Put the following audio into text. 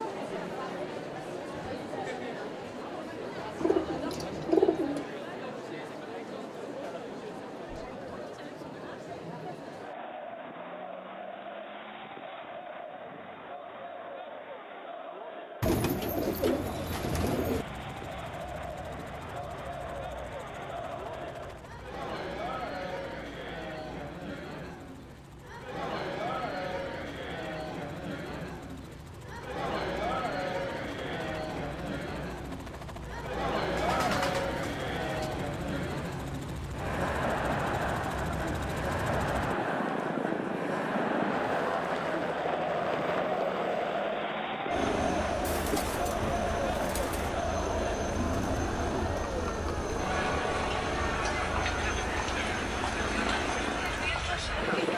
(no speech)